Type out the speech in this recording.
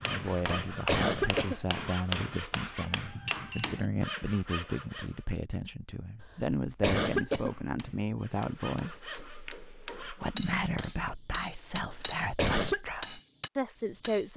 Avoid every behind Petra sat down at a distance from him, considering it beneath his dignity to pay attention to him. Then was there again spoken unto me without voice. What matter about thyself, Zarathustra? Essence don't